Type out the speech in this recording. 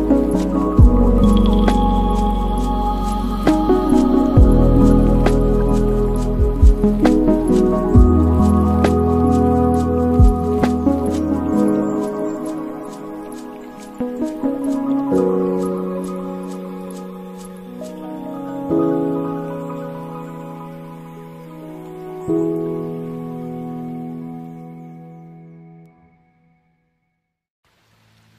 (no speech)